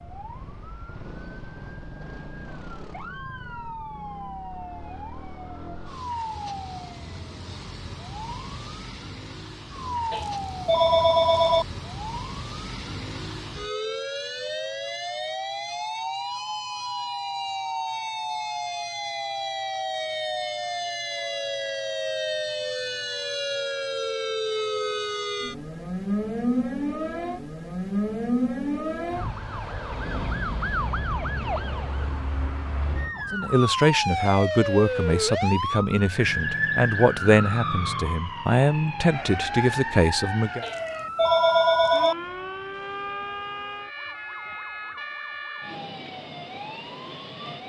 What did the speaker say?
Illustration of how a good worker may suddenly become inefficient, and what then happens to him. I am tempted to give the case of Miguel.